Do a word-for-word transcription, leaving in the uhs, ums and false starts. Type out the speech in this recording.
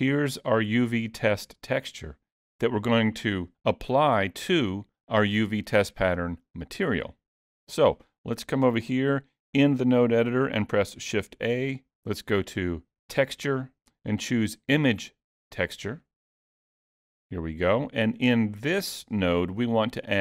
here's our U V test texture that we're going to apply to our U V test pattern material. So let's come over here in the node editor and press Shift A. Let's go to Texture and choose Image Texture. Here we go. And in this node, we want to add